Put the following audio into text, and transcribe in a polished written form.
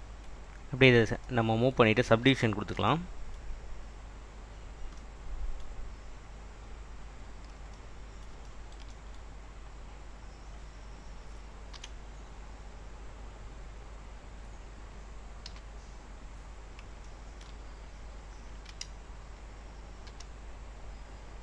அப்படியே இதை நம்ம மூவ் பண்ணிவிட்டு சப்டிவிஷன் கொடுத்துக்கலாம்.